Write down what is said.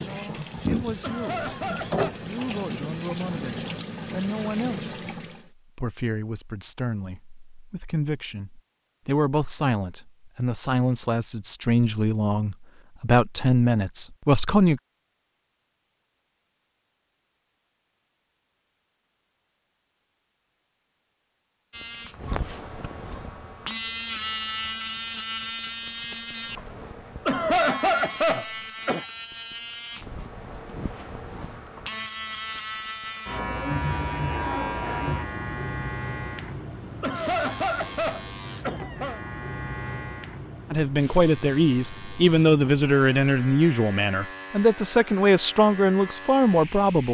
It was you. You wrote Don Romanovich, and no one else, Porfiry whispered sternly, with conviction. They were both silent, and the silence lasted strangely long, about 10 minutes. Raskolnikov have been quite at their ease, even though the visitor had entered in the usual manner, and that the second way is stronger and looks far more probable.